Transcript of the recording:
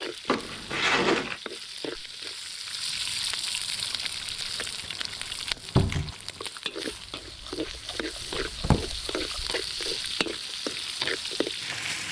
(no speech)